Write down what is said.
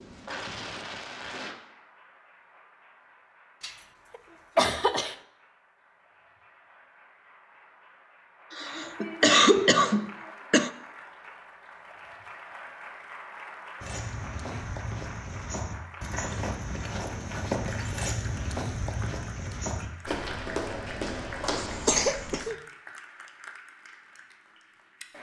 (no speech)